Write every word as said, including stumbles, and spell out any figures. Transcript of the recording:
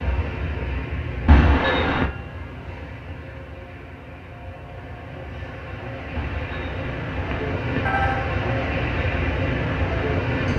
(no speech)